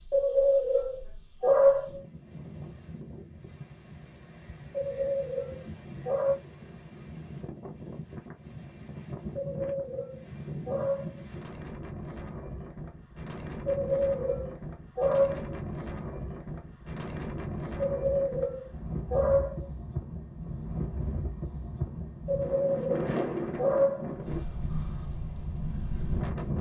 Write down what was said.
(no speech)